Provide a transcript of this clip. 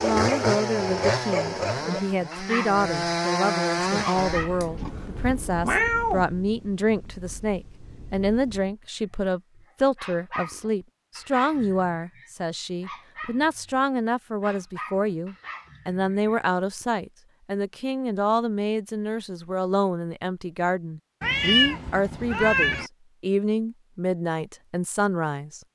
Long ago there lived a king, and he had 3 daughters, the loveliest in all the world. The princess brought meat and drink to the snake, and in the drink she put a philtre of sleep. "Strong you are," says she, "but not strong enough for what is before you." And then they were out of sight, and the king and all the maids and nurses were alone in the empty garden. We are 3 brothers, evening, midnight, and sunrise.